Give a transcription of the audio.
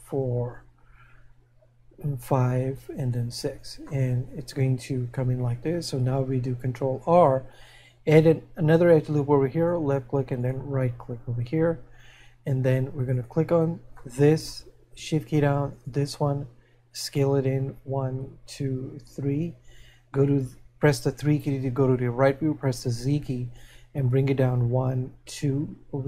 4, 5, and then 6, and it's going to come in like this. So now we do Control R, add another edge loop over here, left click and then right click over here, and then we're going to click on this, shift key down, this one, scale it in 1, 2, 3, press the 3 key to go to the right view, press the Z key and bring it down 1, 2 over